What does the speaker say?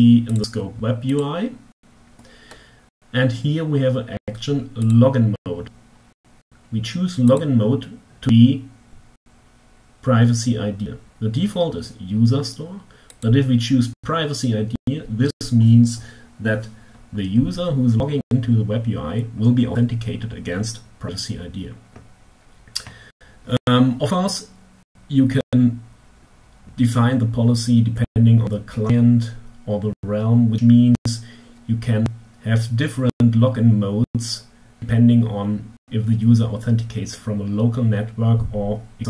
in the scope Web UI. And here we have an action login mode. We choose login mode to be privacy ID. The default is user store, but if we choose privacy ID, this means that the user who is logging into the Web UI will be authenticated against privacy ID. Of course, you can define the policy depending on the client or the realm, which means you can have different login modes depending on if the user authenticates from a local network or